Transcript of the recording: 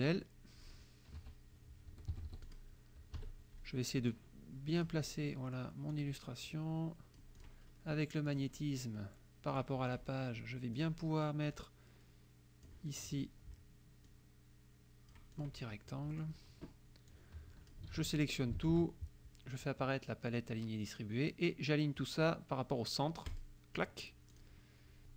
Je vais essayer de bien placer, voilà, mon illustration. Avec le magnétisme par rapport à la page, je vais bien pouvoir mettre ici mon petit rectangle. Je sélectionne tout, je fais apparaître la palette alignée distribuée et j'aligne tout ça par rapport au centre. Clac.